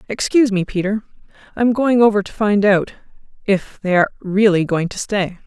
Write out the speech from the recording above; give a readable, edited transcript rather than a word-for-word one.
Excuse me, Peter. I'm going over to find out if they are really going to stay.